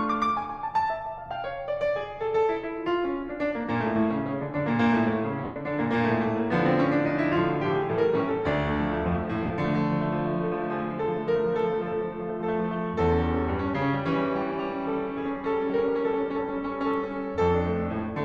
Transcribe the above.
(no speech)